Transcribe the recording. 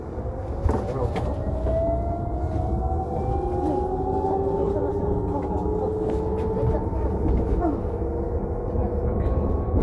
(no speech)